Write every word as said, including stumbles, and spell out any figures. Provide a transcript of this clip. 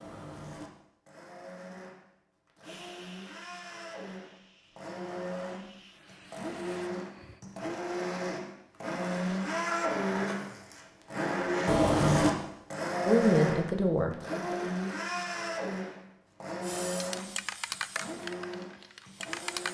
Movement at the door.